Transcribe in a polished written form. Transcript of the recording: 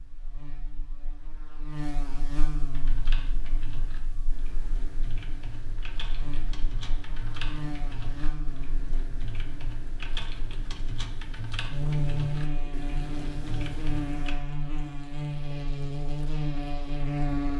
(no speech)